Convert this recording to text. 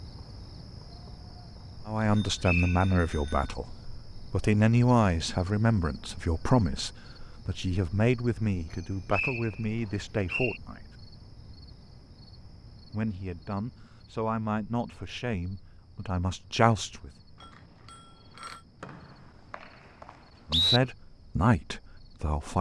Now I understand the manner of your battle, but in any wise have remembrance of your promise that ye have made with me to do battle with me this day fortnight. When he had done, so I might not for shame, but I must joust with him. And said, Knight, thou